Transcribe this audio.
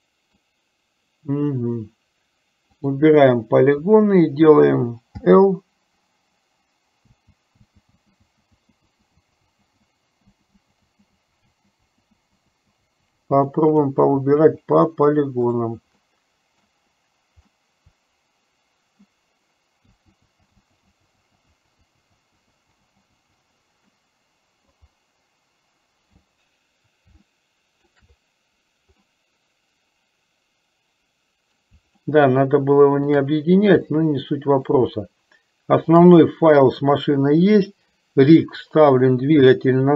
Угу. Убираем полигоны и делаем L. Попробуем поубирать по полигонам. Да, надо было его не объединять, но не суть вопроса. Основной файл с машиной есть. Риг вставлен, двигатель на